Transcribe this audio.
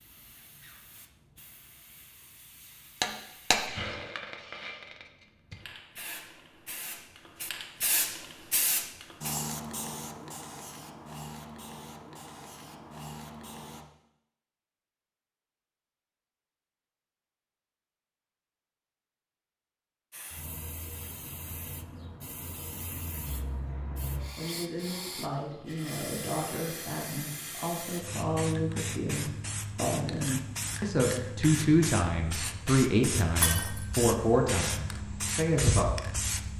Into the new light, you know, the daughter of Saturn, also follow the field, fall in. So 2 2 times, 3 8 times, 4 4 times. I think it's about